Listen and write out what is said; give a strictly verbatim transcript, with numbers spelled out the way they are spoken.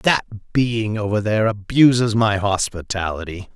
That being over there abuses my hospitality.